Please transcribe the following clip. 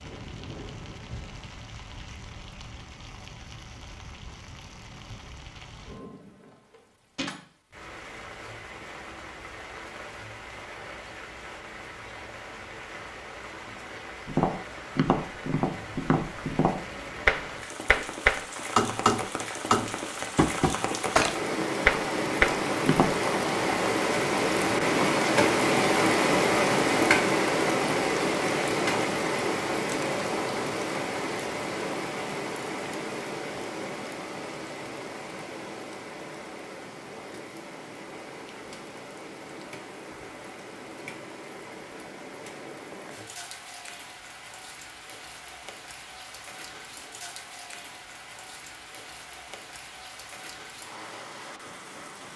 (no speech)